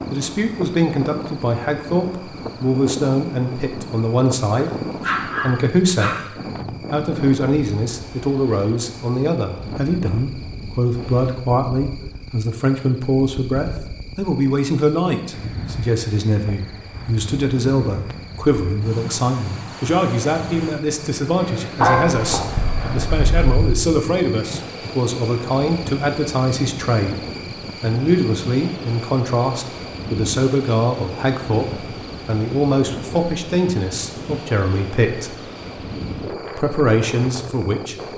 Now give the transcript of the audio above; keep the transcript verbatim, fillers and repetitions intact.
The dispute was being conducted by Hagthorpe, Wolverstone and Pitt on the one side, and Cahusac, out of whose uneasiness it all arose, on the other. "Have you done?" quoth Blood quietly, as the Frenchman paused for breath. "They will be waiting for night," suggested his nephew, who stood at his elbow, quivering with excitement. "Which argues that, even at this disadvantage as he has us, the Spanish admiral is still afraid of us." It was of a kind to advertise his trade, and ludicrously in contrast with the sober garb of Hagthorpe and the almost foppish daintiness of Jeremy Pitt. Preparations for which